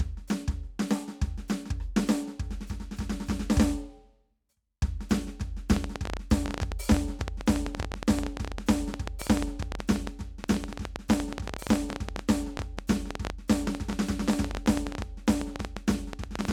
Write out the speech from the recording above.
(no speech)